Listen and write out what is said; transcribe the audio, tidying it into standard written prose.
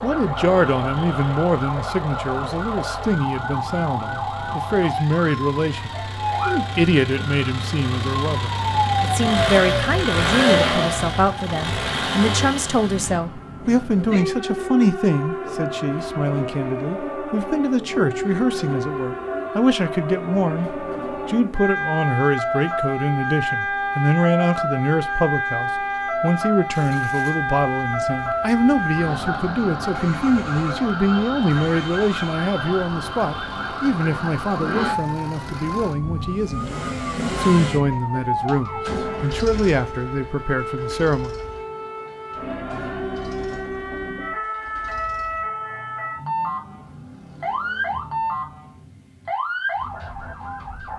What had jarred on him even more than the signature was a little sting he had been sounding. The phrase married relation. What an idiot it made him seem as her lover. It seemed very kind of Eugenia to put herself out for them, and the chums told her so. "We have been doing such a funny thing," said she, smiling candidly. "We've been to the church, rehearsing as it were. I wish I could get warm." Jude put on her his greatcoat in addition, and then ran out to the nearest public house, whence he returned with a little bottle in his hand. "I have nobody else who could do it so conveniently as you, being the only married relation I have here on the spot, even if my father were friendly enough to be willing, which he isn't." Soon joined them at his rooms, and shortly after they prepared for the ceremony.